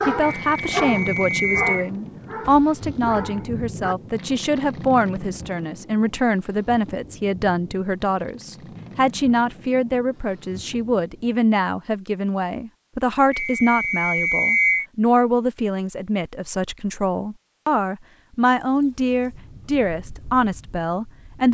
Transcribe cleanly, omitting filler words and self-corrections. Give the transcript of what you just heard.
She felt half ashamed of what she was doing, almost acknowledging to herself that she should have borne with his sternness in return for the benefits he had done to her daughters. Had she not feared their reproaches she would, even now, have given way. But the heart is not malleable, nor will the feelings admit of such control. "My own dear, dearest, honest Belle, and